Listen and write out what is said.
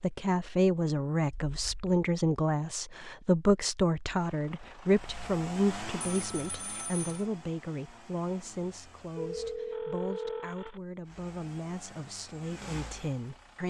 The cafe was a wreck of splinters and glass. The bookstore tottered, ripped from roof to basement, and the little bakery, long since closed, bulged outward above a mass of slate and tin.